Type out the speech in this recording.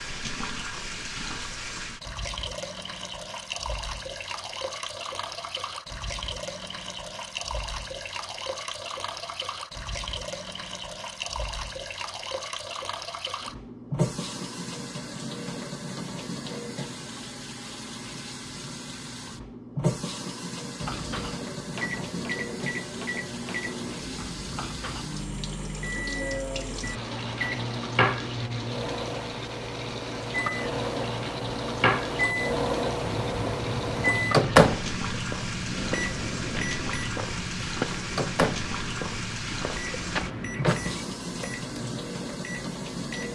(no speech)